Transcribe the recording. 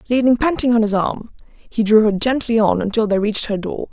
Leaning panting on his arm, he drew her gently on until they reached her door.